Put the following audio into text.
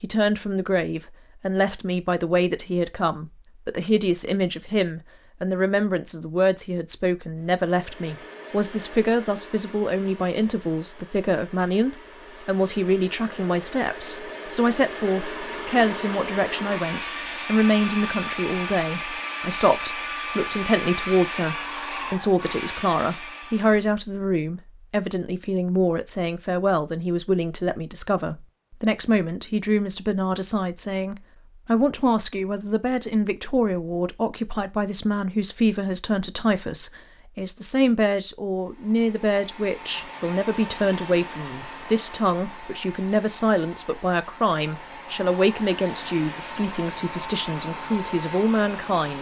He turned from the grave, and left me by the way that he had come, but the hideous image of him, and the remembrance of the words he had spoken, never left me. Was this figure, thus visible only by intervals, the figure of Mannion? And was he really tracking my steps? So I set forth, careless in what direction I went, and remained in the country all day. I stopped, looked intently towards her, and saw that it was Clara. He hurried out of the room, evidently feeling more at saying farewell than he was willing to let me discover. The next moment he drew Mr. Bernard aside, saying, "I want to ask you whether the bed in Victoria Ward occupied by this man whose fever has turned to typhus is the same bed or near the bed which will never be turned away from you. This tongue, which you can never silence but by a crime, shall awaken against you the sleeping superstitions and cruelties of all mankind.